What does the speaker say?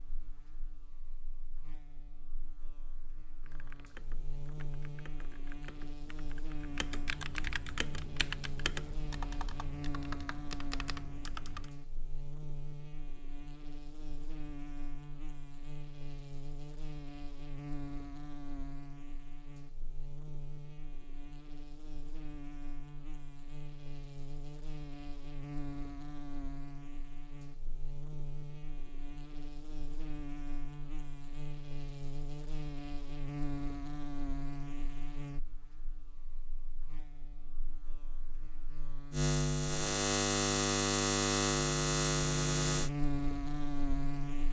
(no speech)